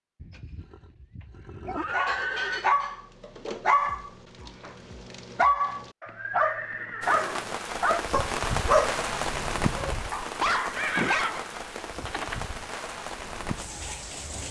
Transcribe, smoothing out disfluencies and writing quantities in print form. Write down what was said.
(no speech)